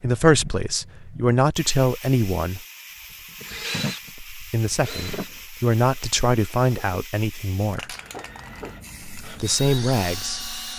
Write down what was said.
In the first place, you are not to tell anyone. In the second, you are not to try to find out anything more. The same rags,